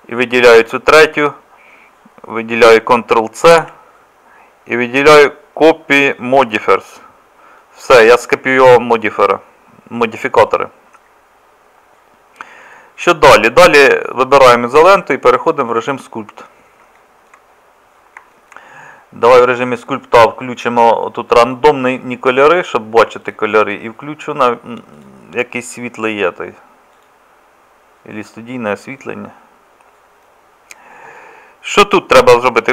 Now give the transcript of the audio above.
І виділяю цю третю, виділяю Ctrl-C і виділяю Copy Modifiers. Все, я скопіював модифікатори. Що далі? Далі вибираємо ізоленту і переходимо в режим скульпт. Давай в режимі скульпта включимо тут рандомні кольори, щоб бачити кольори. І включу на якийсь світлий є. Або студійне освітлення. Що тут треба зробити?